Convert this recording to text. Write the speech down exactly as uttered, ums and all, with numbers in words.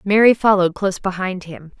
Mary followed close behind him,